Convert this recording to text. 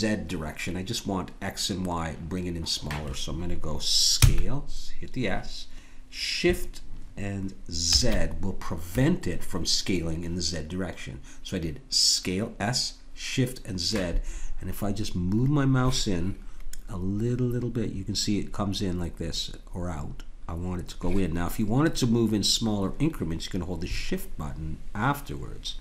Z direction. I just want X and Y, bring it in smaller. So I'm going to go scale, hit the S, Shift and Z will prevent it from scaling in the Z direction. So I did scale S, Shift and Z, and if I just move my mouse in a little bit, you can see it comes in like this or out. I want it to go in. Now if you want it to move in smaller increments, you can hold the Shift button afterwards.